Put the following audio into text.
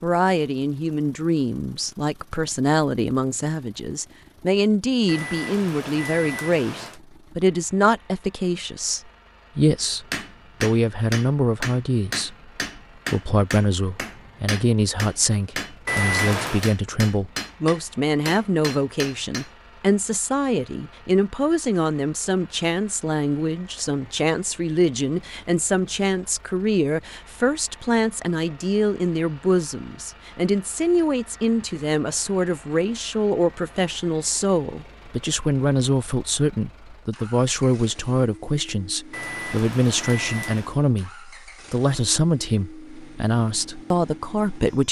Variety in human dreams, like personality among savages, may indeed be inwardly very great, but it is not efficacious. Yes, though we have had a number of hard years, replied Banazzo, and again his heart sank, and his legs began to tremble. Most men have no vocation, and society, in imposing on them some chance language, some chance religion, and some chance career, first plants an ideal in their bosoms, and insinuates into them a sort of racial or professional soul. But just when Ranazour felt certain that the Viceroy was tired of questions of administration and economy, the latter summoned him and asked, "Saw the carpet which